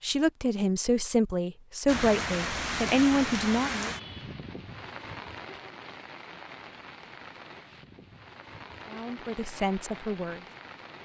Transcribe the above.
She looked at him so simply, so brightly, that anyone who did not know found for the sense of her words.